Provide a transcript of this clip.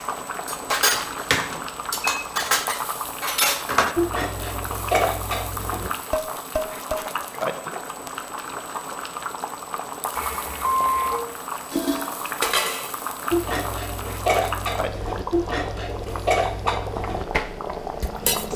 (no speech)